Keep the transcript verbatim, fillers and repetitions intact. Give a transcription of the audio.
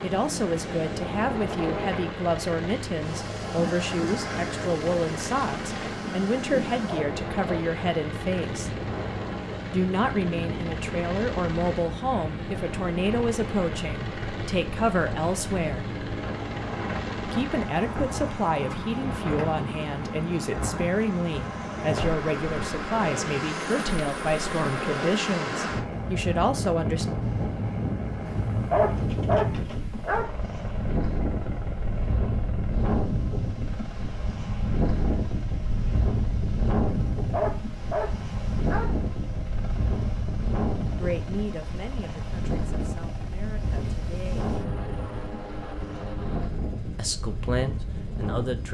It also is good to have with you heavy gloves or mittens, overshoes, extra woolen socks, and winter headgear to cover your head and face. Do not remain in a trailer or mobile home if a tornado is approaching. Take cover elsewhere. Keep an adequate supply of heating fuel on hand and use it sparingly, as your regular supplies may be curtailed by storm conditions. You should also understand great need of many of the countries of South America today. School plans and other